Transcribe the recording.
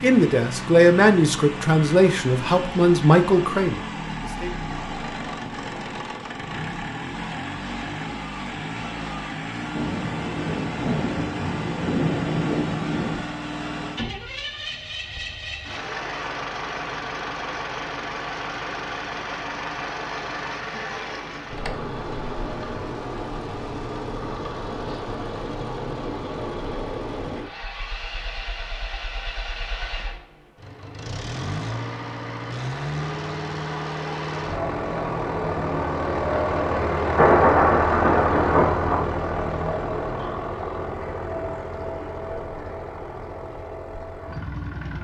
In the desk lay a manuscript translation of Hauptmann's Michael Kramer.